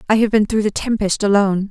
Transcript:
I have been through the tempest alone.